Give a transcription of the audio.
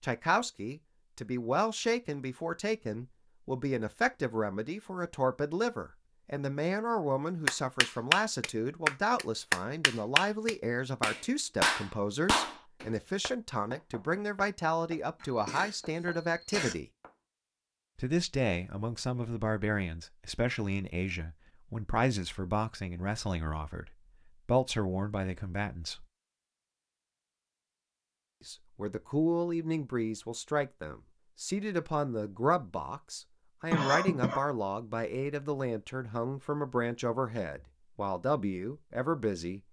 Tchaikovsky, to be well shaken before taken, will be an effective remedy for a torpid liver, and the man or woman who suffers from lassitude will doubtless find in the lively airs of our two-step composers an efficient tonic to bring their vitality up to a high standard of activity. To this day, among some of the barbarians, especially in Asia, when prizes for boxing and wrestling are offered, belts are worn by the combatants, where the cool evening breeze will strike them. Seated upon the grub box, I am writing up our log by aid of the lantern hung from a branch overhead, while W, ever busy,